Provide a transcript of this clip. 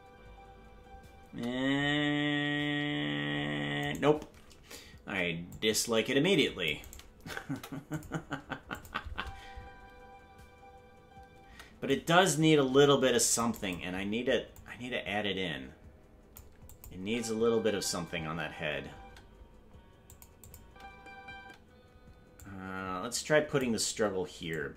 Nope. I dislike it immediately. But it does need a little bit of something, and I need to add it in. It needs a little bit of something on that head. Let's try putting the struggle here,